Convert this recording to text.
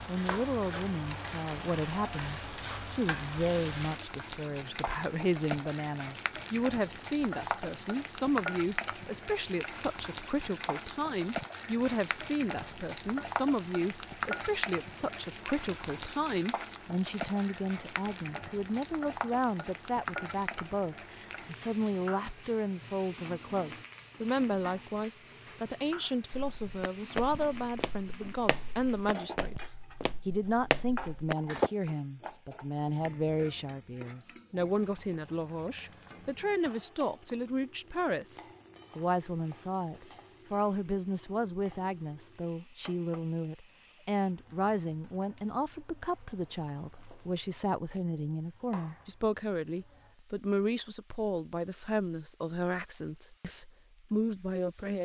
When the little old woman saw what had happened, she was very much discouraged about raising Bananas. "You would have seen that person, some of you, especially at such a critical time. You would have seen that person, some of you, especially at such a critical time." Then she turned again to Agnes, who had never looked round but sat with her back to both, and suddenly lapped her in the folds of her cloak. "Remember, likewise, that the ancient philosopher was rather a bad friend of the gods and the magistrates." He did not think that the man would hear him, but the man had very sharp ears. "No one got in at La Roche. The train never stopped till it reached Paris." The wise woman saw it, for all her business was with Agnes, though she little knew it, and, rising, went and offered the cup to the child, where she sat with her knitting in a corner. She spoke hurriedly, but Maurice was appalled by the firmness of her accent. "If, moved by your prayer,